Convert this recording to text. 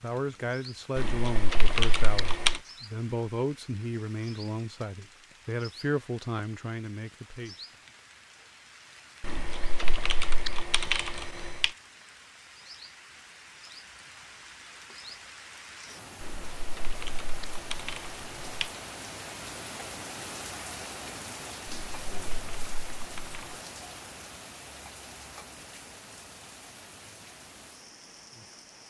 Bowers guided the sledge alone for the first hour. Then both Oates and he remained alongside it. They had a fearful time trying to make the pace.